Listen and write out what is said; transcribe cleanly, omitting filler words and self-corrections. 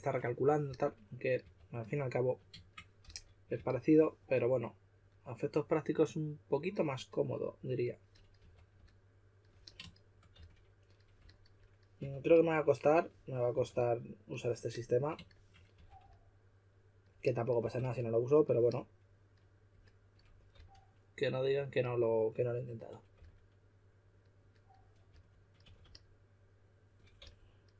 está recalculando, tal, que al fin y al cabo es parecido, pero bueno, a efectos prácticos un poquito más cómodo, diría. Creo que me va a costar usar este sistema, que tampoco pasa nada si no lo uso, pero bueno, que no digan que no lo he intentado.